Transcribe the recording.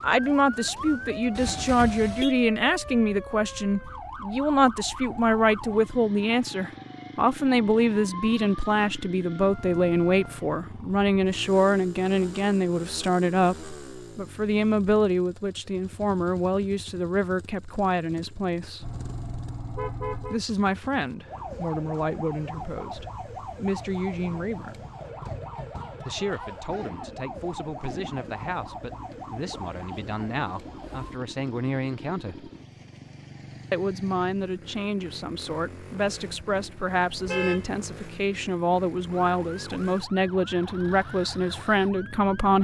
I do not dispute that you discharge your duty in asking me the question. You will not dispute my right to withhold the answer. Often they believe this beat and plash to be the boat they lay in wait for, running in ashore, and again they would have started up, but for the immobility with which the informer, well used to the river, kept quiet in his place. "This is my friend," Mortimer Lightwood interposed. "Mr. Eugene Rayburn." The sheriff had told him to take forcible possession of the house, but this might only be done now, after a sanguinary encounter. Lightwood's mind that a change of some sort, best expressed perhaps as an intensification of all that was wildest and most negligent and reckless in his friend, had come upon